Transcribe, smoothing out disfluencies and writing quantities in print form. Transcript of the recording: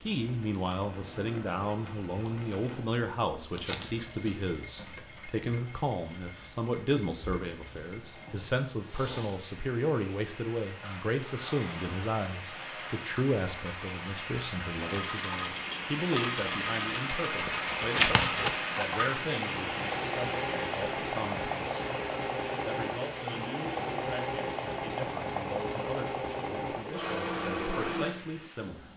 He, meanwhile, was sitting down alone in the old familiar house which had ceased to be his, taking a calm, if somewhat dismal survey of affairs, his sense of personal superiority wasted away, and Grace assumed in his eyes the true aspect of a mistress and her lover together. He believed that behind the imperfect lay the substance, that rare thing which is discovered in commonplace, that results in a new practice that be different from those in other cases, where conditions are precisely similar.